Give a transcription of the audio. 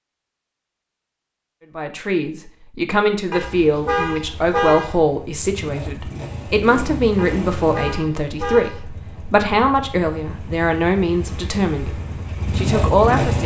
By trees, you come into the field in which Oakwell Hall is situated. It must have been written before 1833, but how much earlier there are no means of determining. She took all our proceedings